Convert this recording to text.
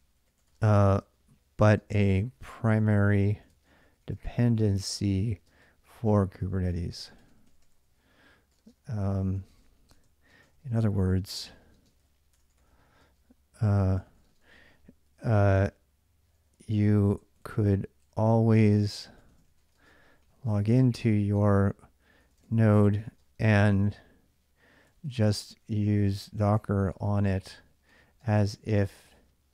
but a primary dependency for Kubernetes. In other words, you could always log into your node and just use Docker on it as if